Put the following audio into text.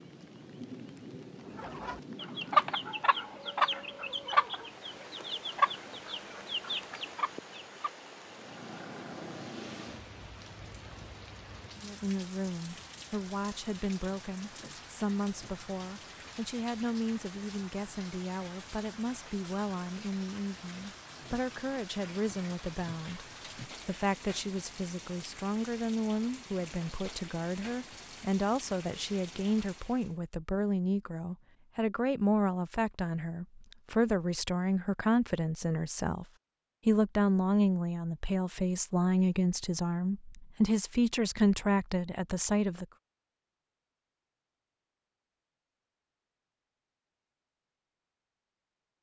In the room, her watch had been broken some months before, and she had no means of even guessing the hour, but it must be well on in the evening. But her courage had risen with a bound. The fact that she was physically stronger than the woman who had been put to guard her, and also that she had gained her point with the burly Negro, had a great moral effect on her, further restoring her confidence in herself. He looked down longingly on the pale face lying against his arm, and his features contracted at the sight of the